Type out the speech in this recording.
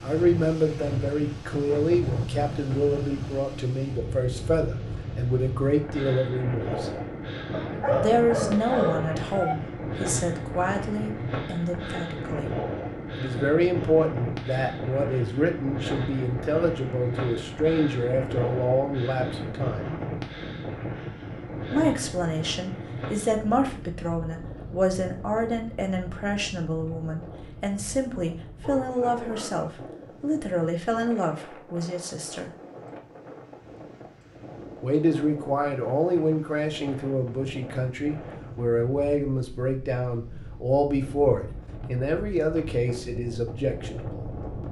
I remember them very clearly when Captain Willoughby brought to me the first feather, and with a great deal of remorse. "There is no one at home," he said quietly and emphatically. It is very important that what is written should be intelligible to a stranger after a long lapse of time. My explanation is that Marfa Petrovna was an ardent and impressionable woman, and simply fell in love herself, literally fell in love with your sister. Weight is required only when crashing through a bushy country where a wagon must break down all before it. In every other case, it is objectionable.